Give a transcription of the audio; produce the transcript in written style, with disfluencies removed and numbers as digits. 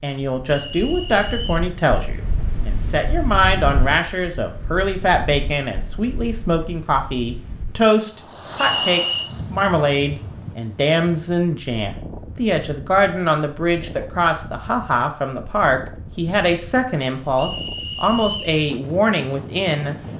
And you'll just do what Dr. Corny tells you, and set your mind on rashers of curly fat bacon and sweetly smoking coffee, toast, hot cakes, marmalade, and damson jam. At the edge of the garden on the bridge that crossed the Ha-Ha from the park, he had a second impulse, almost a warning within,